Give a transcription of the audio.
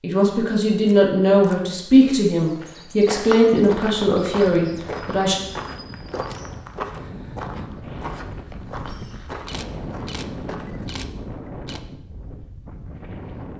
It was because you did not know how to speak to him, he exclaimed in a passion of fury, that I should